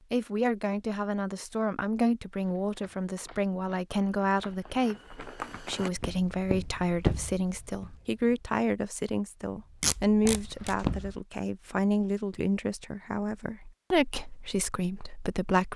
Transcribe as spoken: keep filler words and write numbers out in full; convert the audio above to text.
If we are going to have another storm, I'm going to bring water from the spring while I can go out of the cave. She was getting very tired of sitting still. He grew tired of sitting still and moved about the little cave, finding little to interest her, however. Look, she screamed, but the black